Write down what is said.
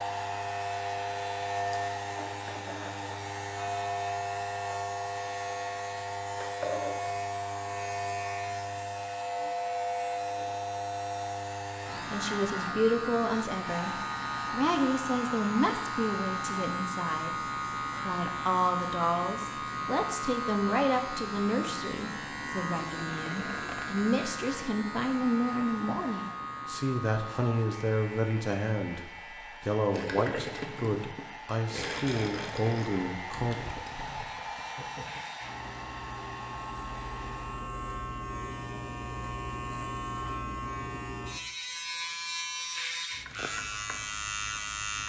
And she was as beautiful as ever. "Raggedy says there must be a way to get inside," cried all the dolls. "Let's take them right up to the nursery," said Raggedy Ann, "and Mistress can find them there in the morning." "See, that honey is there ready to hand. Yellow, white, good, ice cool, golden, cold."